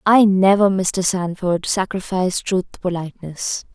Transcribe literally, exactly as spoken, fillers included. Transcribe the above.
I never, Mister Sanford, sacrifice truth to politeness.